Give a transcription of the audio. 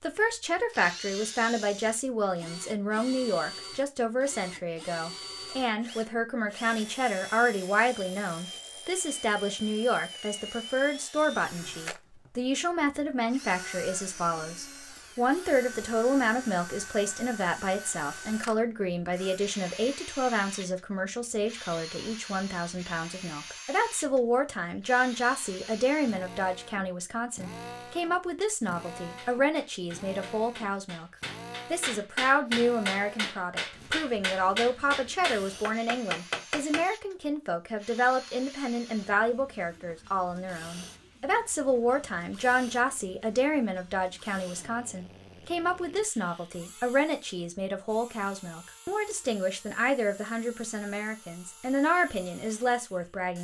The first cheddar factory was founded by Jesse Williams in Rome, New York, just over a century ago, and, with Herkimer County cheddar already widely known, this established New York as the preferred store-bought cheese. The usual method of manufacture is as follows. 1/3 of the total amount of milk is placed in a vat by itself and colored green by the addition of 8 to 12 ounces of commercial sage color to each 1,000 pounds of milk. About Civil War time, John Jossi, a dairyman of Dodge County, Wisconsin, came up with this novelty, a rennet cheese made of whole cow's milk. This is a proud new American product, proving that although Papa Cheddar was born in England, his American kinfolk have developed independent and valuable characters all on their own. About Civil War time, John Jossi, a dairyman of Dodge County, Wisconsin, came up with this novelty, a rennet cheese made of whole cow's milk. More distinguished than either of the 100% Americans, and in our opinion is less worth bragging